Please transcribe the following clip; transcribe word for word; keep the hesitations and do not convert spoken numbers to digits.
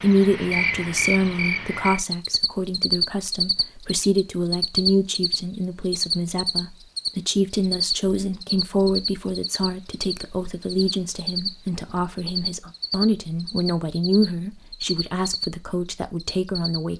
Immediately after the ceremony, the Cossacks, according to their custom, proceeded to elect a new chieftain in the place of Mazeppa. The chieftain thus chosen came forward before the Tsar to take the oath of allegiance to him and to offer him his Oniton, where nobody knew her. She would ask for the coach that would take her on the way